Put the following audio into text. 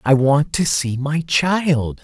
I want to see my child.